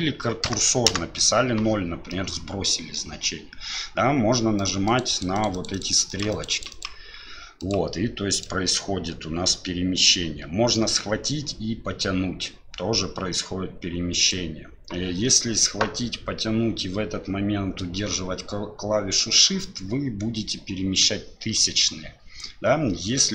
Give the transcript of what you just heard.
Или курсор написали 0, например, сбросили значение. Да, можно нажимать на вот эти стрелочки. Вот, и то есть происходит у нас перемещение. Можно схватить и потянуть. Тоже происходит перемещение. Если схватить, потянуть и в этот момент удерживать клавишу Shift, вы будете перемещать тысячные. Да? Если